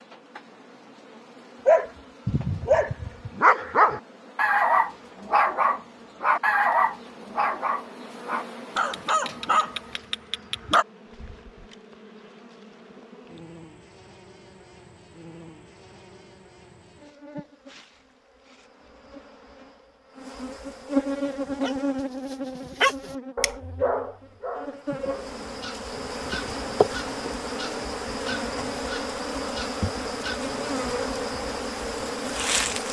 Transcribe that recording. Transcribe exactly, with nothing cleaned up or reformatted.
(no speech)